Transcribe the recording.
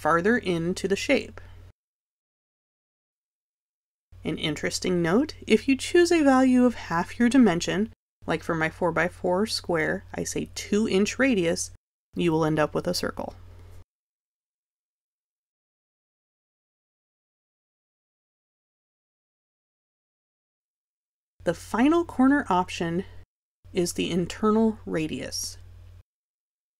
farther into the shape. An interesting note, if you choose a value of half your dimension, like for my 4x4 square, I say 2-inch radius, you will end up with a circle. The final corner option is the internal radius.